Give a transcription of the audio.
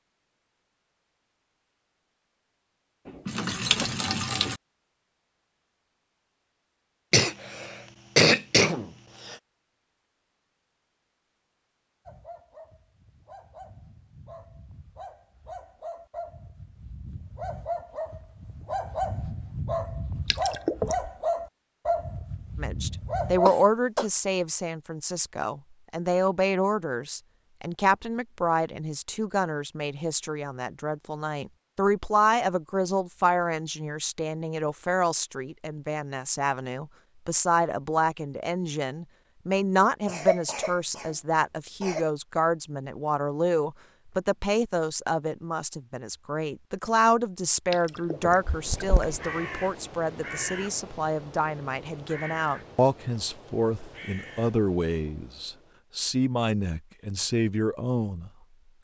They were ordered to save San Francisco, and they obeyed orders, and Captain McBride and his 2 gunners made history on that dreadful night. The reply of a grizzled fire engineer standing at O'Farrell Street and Van Ness Avenue, beside a blackened engine, may not have been as terse as that of Hugo's guardsmen at Waterloo, but the pathos of it must have been as great. The cloud of despair grew darker still as the report spread that the city's supply of dynamite had given out. Walk henceforth in other ways. See my neck and save your own.